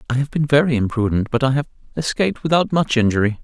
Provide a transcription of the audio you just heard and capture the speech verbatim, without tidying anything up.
I have been very imprudent, but I have escaped without much injury.